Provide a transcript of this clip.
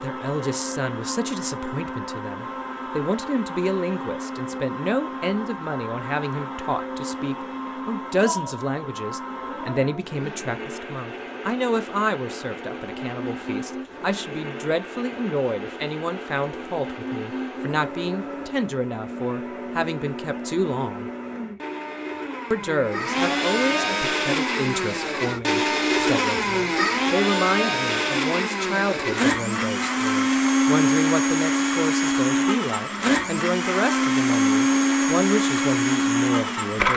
Their eldest son was such a disappointment to them. They wanted him to be a linguist and spent no end of money on having him taught to speak dozens of languages, and then he became a Trappist monk. I know if I were served up at a cannibal feast, I should be dreadfully annoyed if anyone found fault with me for not being tender enough or having been kept too long. Hors d'oeuvres have always a pathetic interest for me, said Leslie. They remind me of one's childhood that one goes through, wondering what the next course is going to be like, and during the rest of the menu, one wishes one had eaten more of the hors d'oeuvres.